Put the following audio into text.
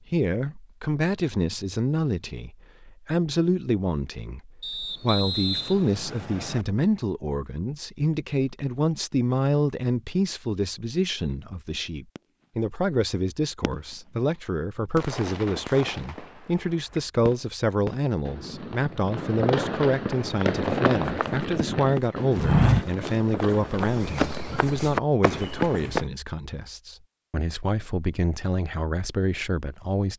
Here, combativeness is a nullity, absolutely wanting, while the fullness of the sentimental organs indicate at once the mild and peaceful disposition of the sheep. In the progress of his discourse, the lecturer, for purposes of illustration, introduced the skulls of several animals, mapped off in the most correct and scientific manner. After the squire got older, and a family grew up around him, he was not always victorious in his contests. When his wife will begin telling how raspberry sherbet always